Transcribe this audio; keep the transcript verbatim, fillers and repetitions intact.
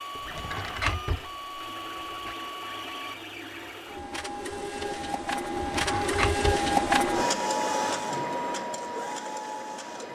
(no speech)